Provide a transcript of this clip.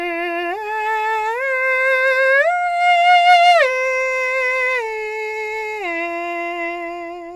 (no speech)